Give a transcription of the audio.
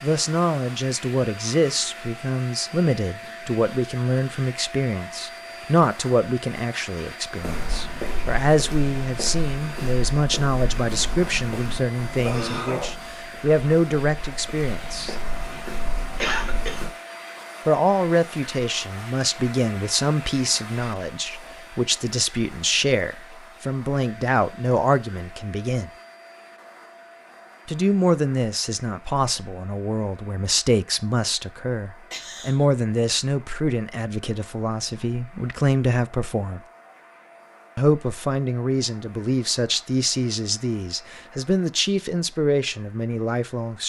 Thus knowledge as to what exists becomes limited to what we can learn from experience, not to what we can actually experience. For as we have seen, there is much knowledge by description concerning things of which we have no direct experience. For all refutation must begin with some piece of knowledge which the disputants share. From blank doubt no argument can begin. To do more than this is not possible in a world where mistakes must occur, and more than this no prudent advocate of philosophy would claim to have performed. The hope of finding reason to believe such theses as these has been the chief inspiration of many lifelong